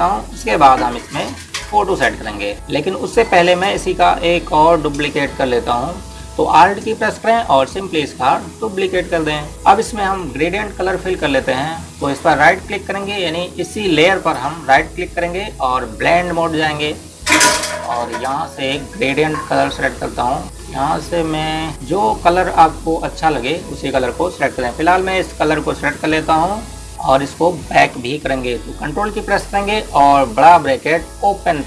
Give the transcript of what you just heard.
उसके बाद हम इसमें फ़ोटो सेट करेंगे। लेकिन उससे पहले मैं इसी का एक और डुप्लीकेट कर लेता हूँ। तो आल्ट की प्रेस करें और सिंपली इसका डुप्लीकेट कर दें। अब इसमें हम ग्रेडियंट कलर फिल कर लेते हैं। तो इस पर राइट क्लिक करेंगे, यानी इसी लेयर पर हम राइट क्लिक करेंगे और ब्लेंड मोड जाएंगे और यहाँ से ग्रेडियंट कलर सेलेक्ट करता हूँ। यहाँ से मैं जो कलर आपको अच्छा लगे उसी कलर को सेलेक्ट करें। फिलहाल मैं इस कलर को सेलेक्ट कर लेता हूँ और इसको बैक भी करेंगे। तो कंट्रोल की प्रेस करेंगे और बड़ा ब्रैकेट ओपन